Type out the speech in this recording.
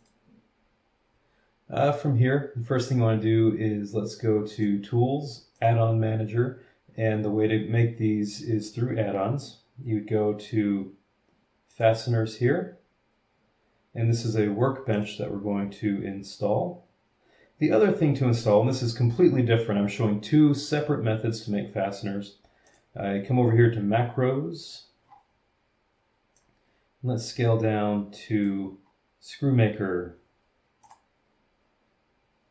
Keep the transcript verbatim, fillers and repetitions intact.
Uh, from here, the first thing you want to do is let's go to Tools, Add-on Manager, and the way to make these is through add-ons. You would go to Fasteners here, and this is a workbench that we're going to install. The other thing to install, and this is completely different, I'm showing two separate methods to make fasteners. I come over here to Macros. Let's scale down to Screwmaker.